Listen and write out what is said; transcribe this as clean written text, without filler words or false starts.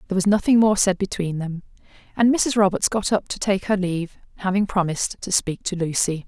There was nothing more said between them, and Mrs. Roberts got up to take her leave, having promised to speak to Lucy.